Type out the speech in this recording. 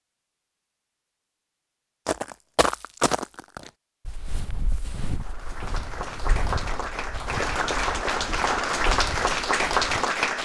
(no speech)